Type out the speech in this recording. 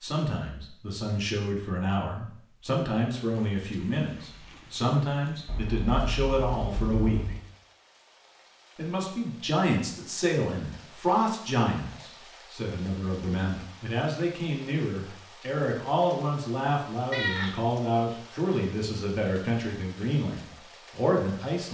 Sometimes the sun showed for an hour, sometimes for only a few minutes. Sometimes it did not show at all for a week. "It must be giants that sail in it, frost giants," said another of the men. And as they came nearer, Eric all at once laughed loudly and called out, "Surely this is a better country than Greenland, or than Iceland."